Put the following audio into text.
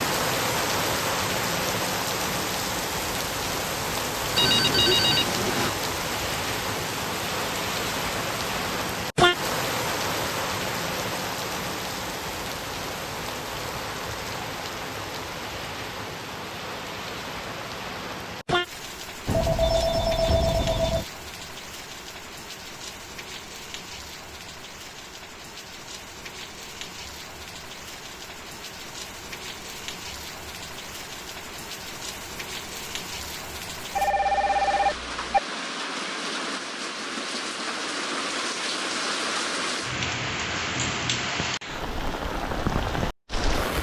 (no speech)